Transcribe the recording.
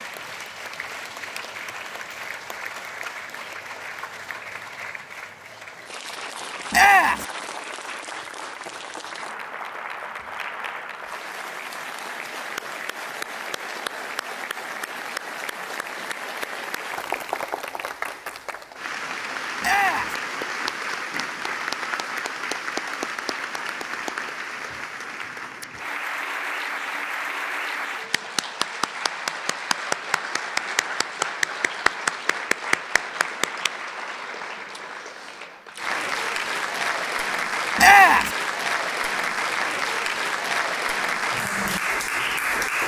(no speech)